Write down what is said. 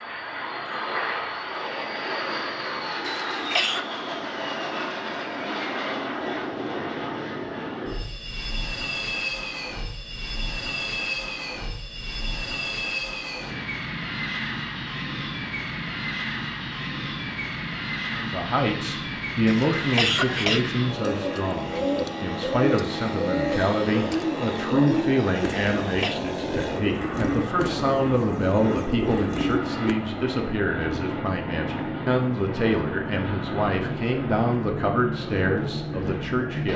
On the heights, the emotional situations are strong. In spite of sentimentality, a true feeling animates this technique. At the first sound of the bell, the people in shirt sleeves disappeared as if by magic. And the tailor and his wife came down the covered stairs of the church hill.